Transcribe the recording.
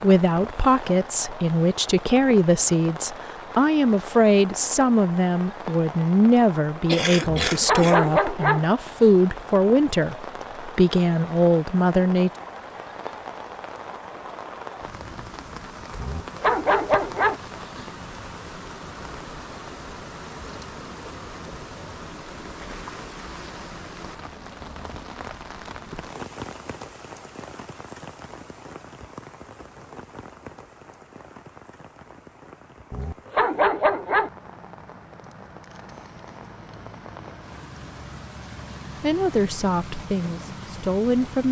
without pockets in which to carry the seeds, I am afraid some of them would never be able to store up enough food for winter," began Old Mother Nature. And other soft things stolen from